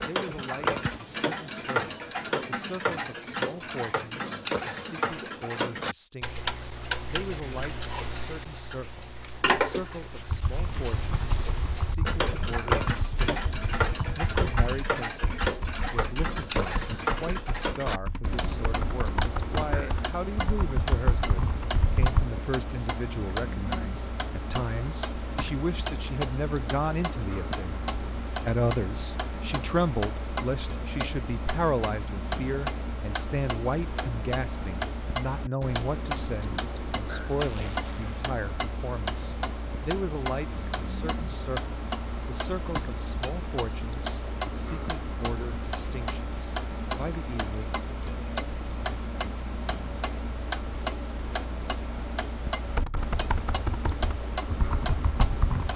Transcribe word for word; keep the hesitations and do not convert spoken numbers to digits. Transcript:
They were the lights of the circle circle, the circle of small fortunes, and secret order distinctions. They were the lights of a certain circle, the circle of small fortunes, secret order distinctions. Mister Harry Kinsey was looked upon as quite a star for this sort of work. Why, how do you do, Mister Hurstwood? Came from the first individual recognized. At times, she wished that she had never gone into the affair. At others, she trembled lest she should be paralyzed with fear and stand white and gasping, not knowing what to say, and spoiling the entire performance. They were the lights of a certain circle, the circle of small fortunes, and secret order distinctions. By the evening,